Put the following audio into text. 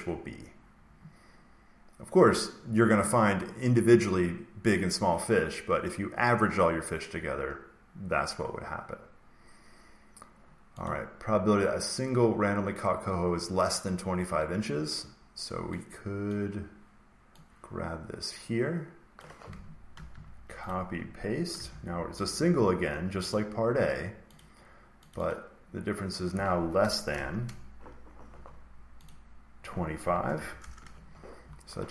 will be. Of course, you're going to find individually big and small fish, but if you average all your fish together, that's what would happen. All right, probability that a single randomly caught coho is less than 25 inches. So we could grab this here, copy, paste. Now it's a single again, just like part A, but the difference is now less than 25. So that